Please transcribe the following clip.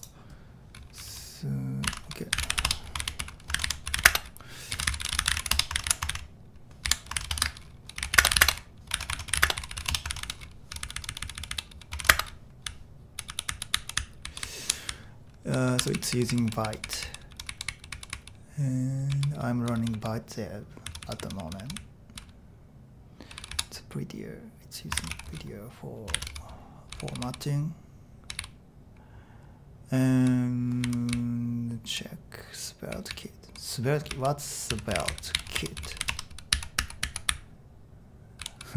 OK。So it's using byte, and I'm running bytedev at the moment. It's prettier. It's using prettier for formatting. And check Svelte kit. What's Svelte kit?